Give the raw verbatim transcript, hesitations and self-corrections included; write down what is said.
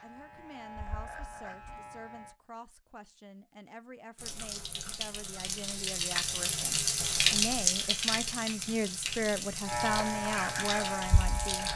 At her command, the house was searched, the servants cross-questioned, and every effort made to discover the identity of the apparition. Nay, if my time is near, the spirit would have found me out wherever I might be.